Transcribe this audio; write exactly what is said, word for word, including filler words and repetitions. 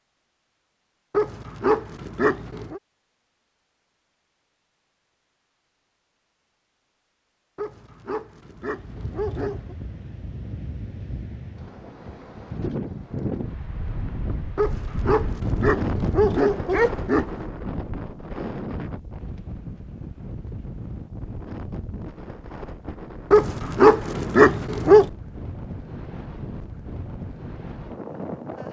(no speech)